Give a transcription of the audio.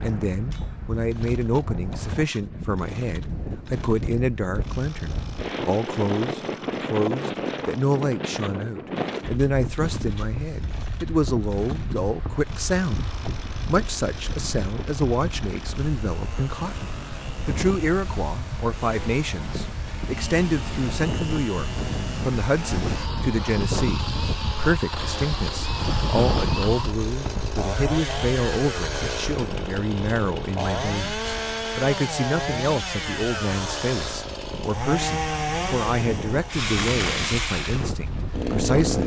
And then, when I had made an opening sufficient for my head, I put in a dark lantern, all closed, that no light shone out, and then I thrust in my head. It was a low, dull, quick sound, much such a sound as a watch makes when enveloped in cotton. The true Iroquois, or Five Nations, extended through central New York, from the Hudson to the Genesee. Perfect distinctness, all a dull blue, with a hideous veil over it that chilled the very marrow in my bones. But I could see nothing else of the old man's face, or person, for I had directed the ray as if by instinct, precisely